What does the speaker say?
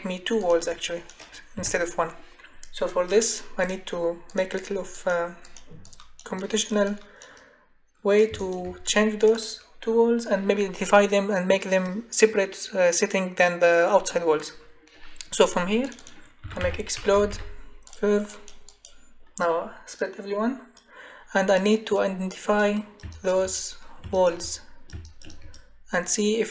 me 2 walls actually instead of 1. So for this I need to make a little of computational way to change those 2 walls and maybe identify them and make them separate setting than the outside walls. So from here I make explode curve, now split everyone, and I need to identify those walls and see if